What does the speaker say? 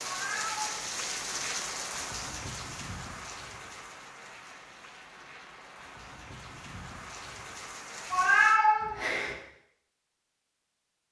(no speech)